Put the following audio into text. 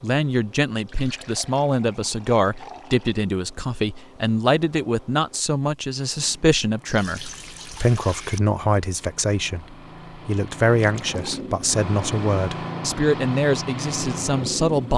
Lanyard gently pinched the small end of a cigar, dipped it into his coffee, and lighted it with not so much as a suspicion of tremor. Pencroff could not hide his vexation. He looked very anxious, but said not a word. Spirit and theirs existed some subtle bond.